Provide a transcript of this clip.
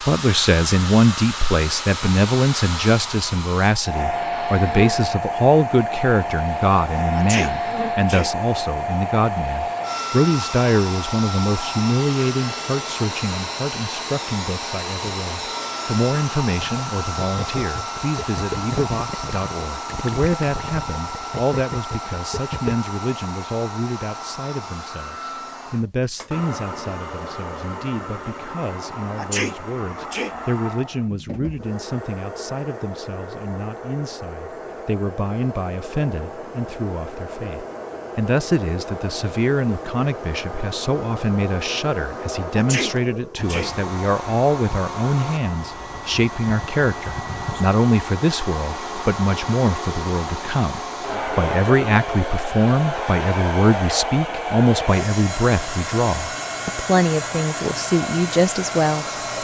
Butler says in one deep place that benevolence and justice and veracity are the basis of all good character in God and in man, and thus also in the God-man. Brodie's Diary is one of the most humiliating, heart-searching, and heart-instructing books I ever read. For more information or to volunteer, please visit LibriVox.org. For where that happened, all that was because such men's religion was all rooted outside of themselves, in the best things outside of themselves indeed, but because, in our Lord's words, their religion was rooted in something outside of themselves and not inside, they were by and by offended and threw off their faith. And thus it is that the severe and laconic bishop has so often made us shudder as he demonstrated it to us that we are all with our own hands shaping our character, not only for this world, but much more for the world to come. By every act we perform, by every word we speak, almost by every breath we draw. Plenty of things will suit you just as well.